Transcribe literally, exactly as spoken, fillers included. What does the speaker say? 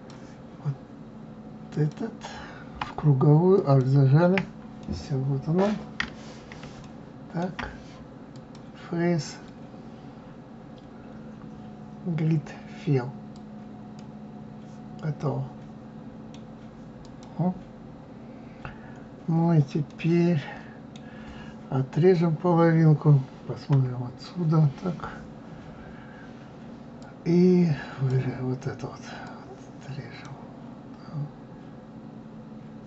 Вот этот в круговую, аж зажали. Все, вот оно. Так. Face Grid Fill. Готово. О. Ну и теперь отрежем половинку. Посмотрим отсюда. Так. И вот это вот отрежем.